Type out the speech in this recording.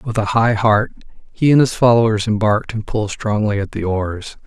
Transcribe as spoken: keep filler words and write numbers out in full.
With a high heart, he and his followers embarked and pulled strongly at the oars.